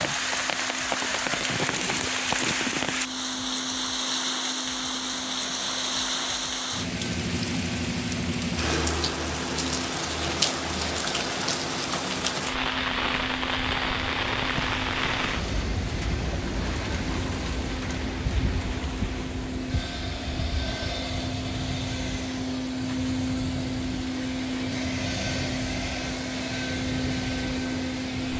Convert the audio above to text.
(no speech)